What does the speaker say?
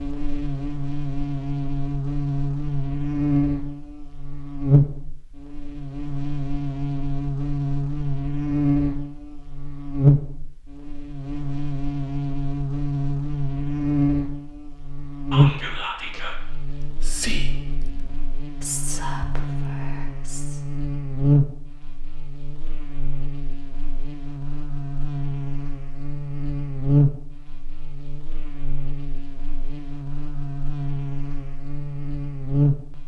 (no speech)